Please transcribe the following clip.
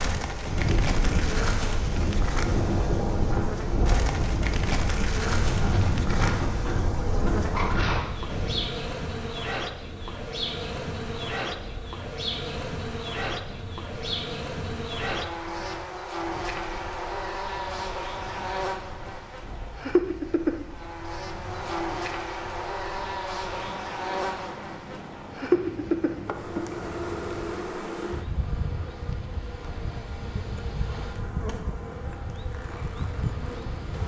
(no speech)